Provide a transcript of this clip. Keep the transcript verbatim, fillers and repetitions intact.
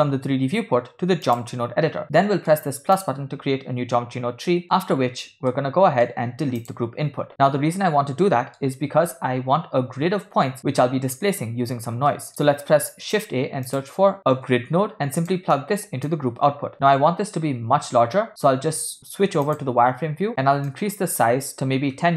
from the three D viewport to the Geometry Node editor. Then we'll press this plus button to create a new Geometry Node tree, after which we're going to go ahead and delete the group input. Now the reason I want to do that is because I want a grid of points which I'll be displacing using some noise. So let's press Shift A and search for a grid node and simply plug this into the group output. Now I want this to be much larger, so I'll just switch over to the wireframe view and I'll increase the size to maybe ten